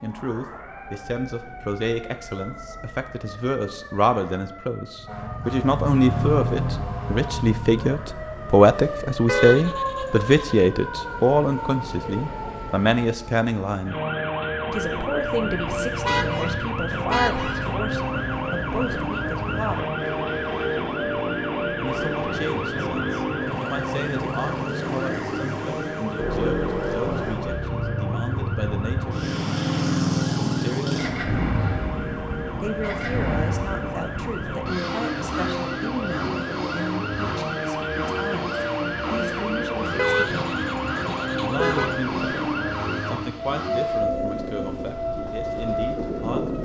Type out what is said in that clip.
In truth, his sense of prosaic excellence affected his verse rather than his prose, which is not only fervid, richly figured, poetic, as we say, but vitiated, all unconsciously, by many a scanning line. It is a poor thing to be 60 when there's people far less foresight, and boast weak as water. He is somewhat changed, he says. You might say that the art of the scholar has sunken in the observance of those rejections demanded by the nature materialism of truth. Gabriel theorized, not without truth, that in quiet discussion, even now, in richness, in triumph, these are usually fixed again. The line between fact, something quite different from external fact, is indeed art